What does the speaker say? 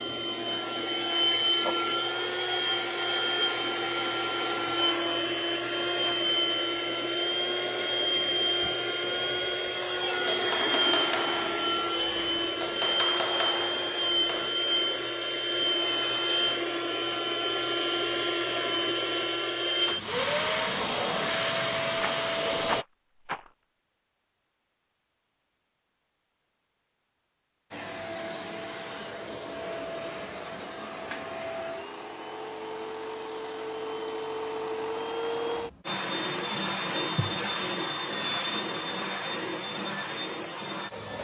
(no speech)